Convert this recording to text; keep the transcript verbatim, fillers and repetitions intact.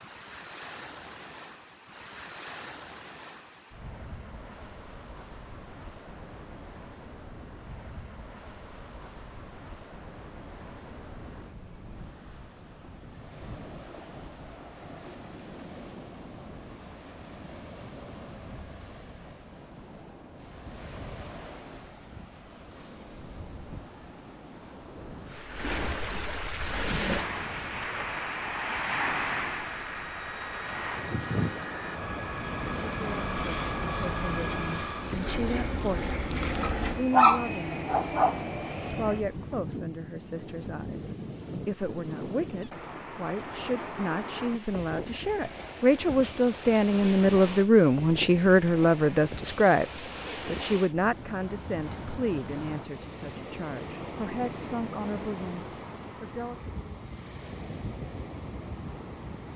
While yet close under her sister's eyes. If it were not wicked, why should not she have been allowed to share it? Rachel was still standing in the middle of the room when she heard her lover thus described, but she would not condescend to plead in answer to such a charge. Her head sunk on her bosom, her delicate